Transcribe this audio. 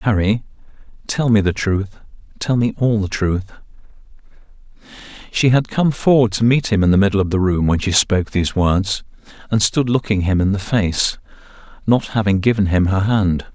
"Harry, tell me the truth. Tell me all the truth." She had come forward to meet him in the middle of the room when she spoke these words, and stood looking him in the face, not having given him her hand.